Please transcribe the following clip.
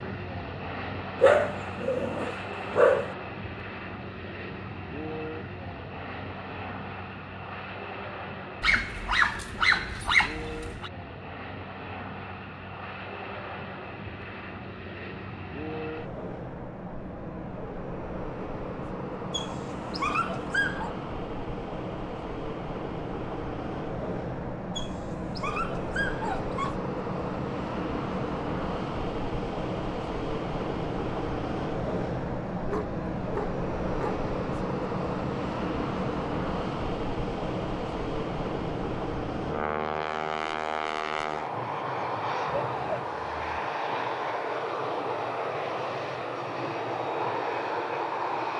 (no speech)